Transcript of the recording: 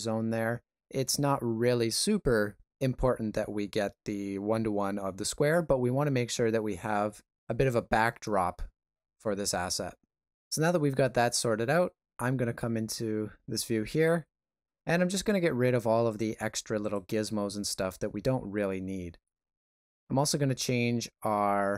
zone there. It's not really super important that we get the 1-to-1 of the square, but we want to make sure that we have a bit of a backdrop for this asset. So now that we've got that sorted out, I'm going to come into this view here, and I'm just going to get rid of all of the extra little gizmos and stuff that we don't really need. I'm also going to change our